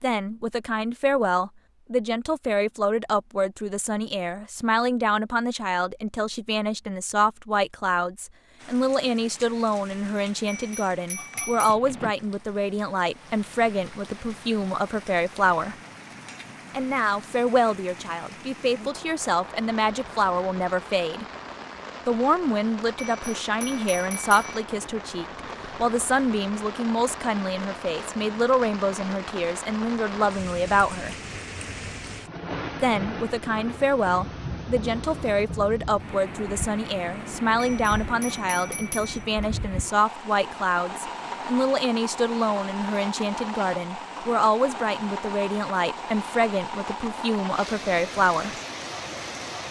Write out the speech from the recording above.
Then, with a kind farewell, the gentle fairy floated upward through the sunny air, smiling down upon the child until she vanished in the soft white clouds, and little Annie stood alone in her enchanted garden, where all was brightened with the radiant light and fragrant with the perfume of her fairy flower. And now, farewell, dear child. Be faithful to yourself, and the magic flower will never fade. The warm wind lifted up her shining hair and softly kissed her cheek, while the sunbeams, looking most kindly in her face, made little rainbows in her tears and lingered lovingly about her. Then, with a kind farewell, the gentle fairy floated upward through the sunny air, smiling down upon the child until she vanished in the soft white clouds, and little Annie stood alone in her enchanted garden, where all was brightened with the radiant light and fragrant with the perfume of her fairy flower.